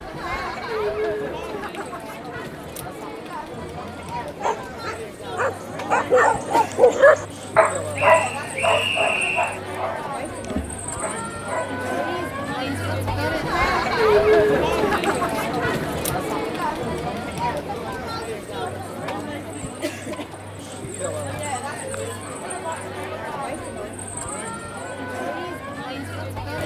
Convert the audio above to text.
(no speech)